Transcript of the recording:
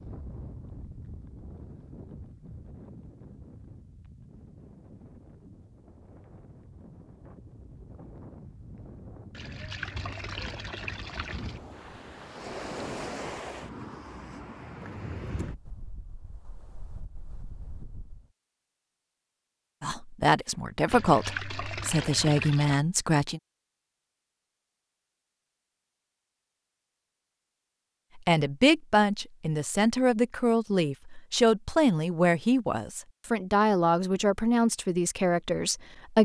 Well, that is more difficult, said the Shaggy Man, scratching. And a big bunch in the center of the curled leaf showed plainly where he was. Different dialogues which are pronounced for these characters.